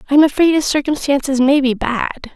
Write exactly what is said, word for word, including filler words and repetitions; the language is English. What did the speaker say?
I'm afraid his circumstances may be bad.